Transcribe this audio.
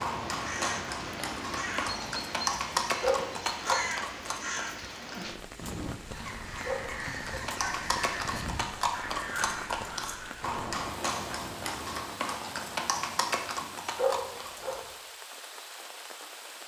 (no speech)